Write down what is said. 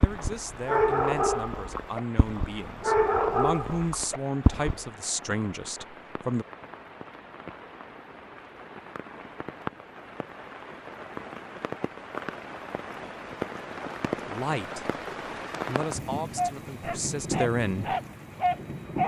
There exist there immense numbers of unknown beings, among whom swarm types of the strangest, from the light, and let us obstinately persist therein.